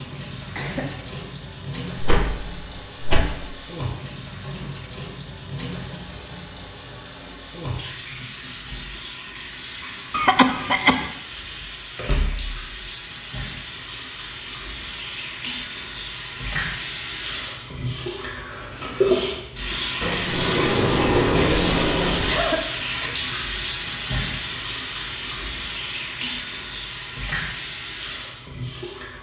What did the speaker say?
(no speech)